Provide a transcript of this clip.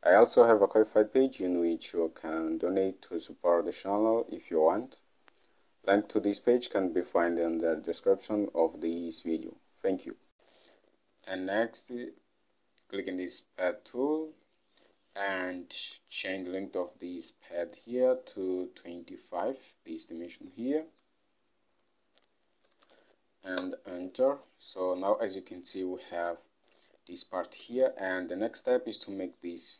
I also have a Ko-fi page in which you can donate to support the channel if you want. Link to this page can be found in the description of this video. Thank you. And next, click in this pad tool and change the length of this pad here to 25, this dimension here, and enter. So now, as you can see, we have this part here, and the next step is to make this